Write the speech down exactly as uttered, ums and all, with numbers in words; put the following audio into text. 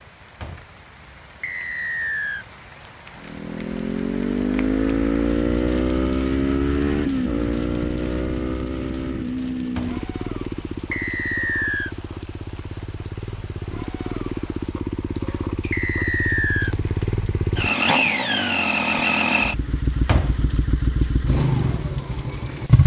(no speech)